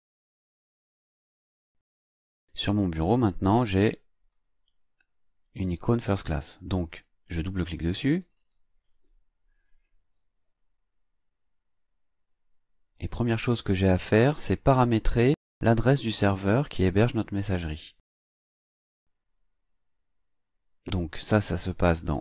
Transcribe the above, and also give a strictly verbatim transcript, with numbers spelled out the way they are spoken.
Sur mon bureau, maintenant, j'ai une icône First Class. Donc, je double-clique dessus. Et première chose que j'ai à faire, c'est paramétrer l'adresse du serveur qui héberge notre messagerie. Donc ça, ça se passe dans